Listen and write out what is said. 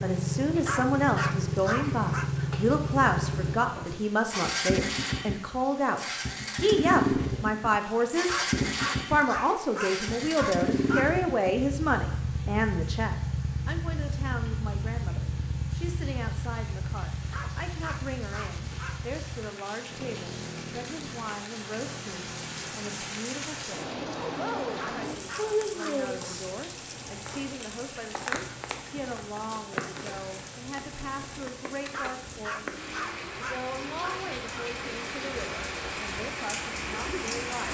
But as soon as someone else was going by, Little Klaus forgot that he must not fail, and called out, "Gee up, my 5 horses!" The farmer also gave him a wheelbarrow to carry away his money and the check. "I'm going to town with my grandmother. She's sitting outside in the cart. I cannot bring her in." There stood a large table, spread with wine and roast meat, and a beautiful plate. "Whoa!" cried Little Klaus, running out of the door, and seizing the host by the skirt. He had a long way to go, and had to pass through a great dark forest, to go a long way before he came to the river, and Little Klaus did not very like